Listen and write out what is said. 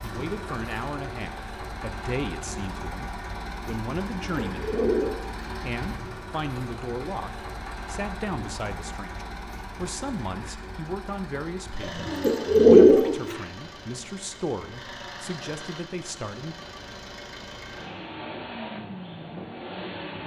He waited for an hour and a half, a day it seemed to him, when one of the journeymen came, and, finding the door locked, sat down beside the stranger. For some months, he worked on various papers, when a printer friend, Mr. Story, suggested that they start in